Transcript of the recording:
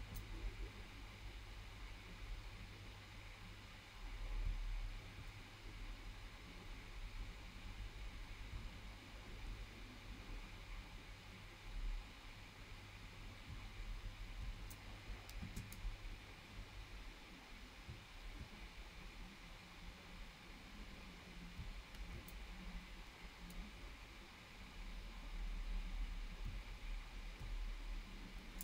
(no speech)